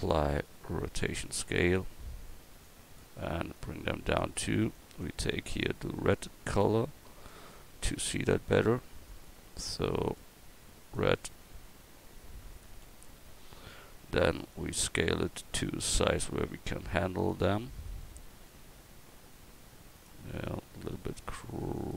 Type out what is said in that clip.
apply rotation scale and bring them down to, we take here the red color to see that better. So red, then we scale it to a size where we can handle them. Yeah, a little bit